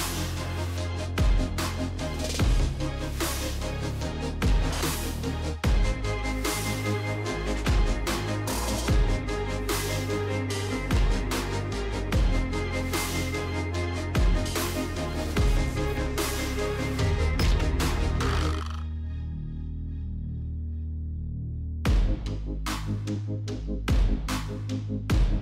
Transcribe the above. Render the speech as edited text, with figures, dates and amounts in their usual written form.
(no speech)